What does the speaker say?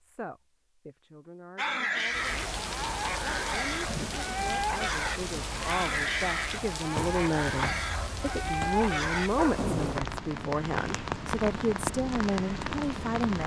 So, if children are to give them a little notice. If it can ruin your moments some weeks beforehand, so that he'd still remain in play fighting them.